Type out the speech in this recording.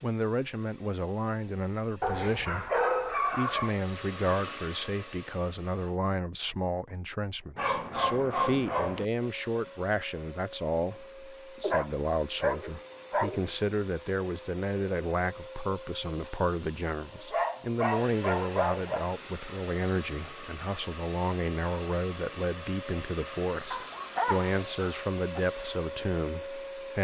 When the regiment was aligned in another position, each man's regard for his safety caused another line of small entrenchments. "Sore feet and damn short rations, that's all," said the loud soldier. He considered that there was denoted a lack of purpose on the part of the generals. In the morning they were routed out with early energy and hustled along a narrow road that led deep into the forest. Glances from the depths of a tomb